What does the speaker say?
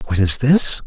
What is this?